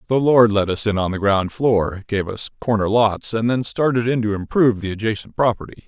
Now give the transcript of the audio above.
The Lord let us in on the ground floor, gave us corner lots, and then started in to improve the adjacent property.